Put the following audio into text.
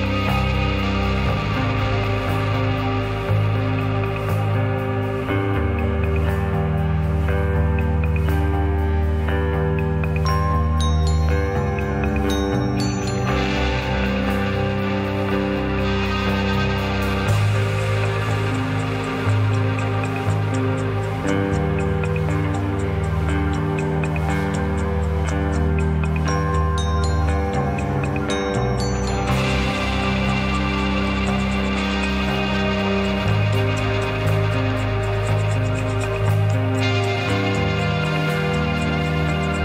(no speech)